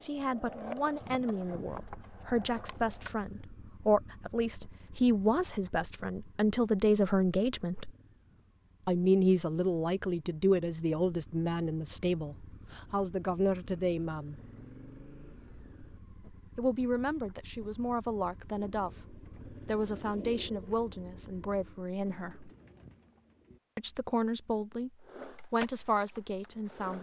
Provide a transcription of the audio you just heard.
She had but one enemy in the world, her Jack's best friend, or at least he was his best friend until the days of her engagement. I mean he's a little likely to do it as the oldest man in the stable. How's the governor today, ma'am? It will be remembered that she was more of a lark than a dove. There was a foundation of wildness and bravery in her. Reached the Corners boldly, went as far as the gate, and found